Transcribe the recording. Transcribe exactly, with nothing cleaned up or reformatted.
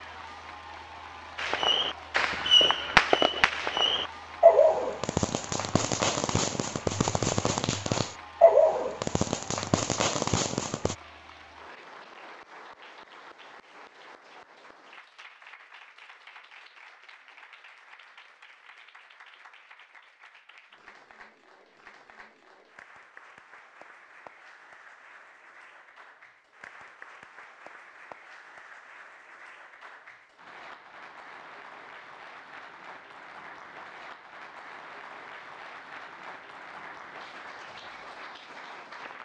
(no speech)